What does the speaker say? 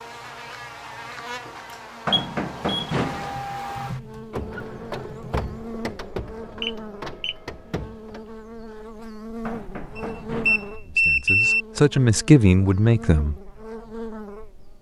Such a misgiving would make them